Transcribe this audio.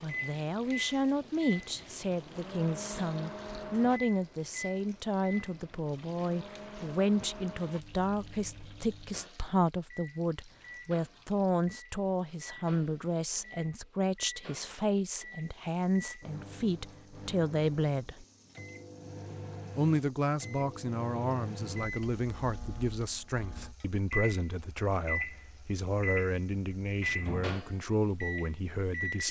But there we shall not meet, said the King's son, nodding at the same time to the poor boy, who went into the darkest, thickest part of the wood, where thorns tore his humble dress and scratched his face and hands and feet till they bled. Only the glass box in our arms is like a living heart that gives us strength. He'd been present at the trial. His horror and indignation were uncontrollable when he heard the decision.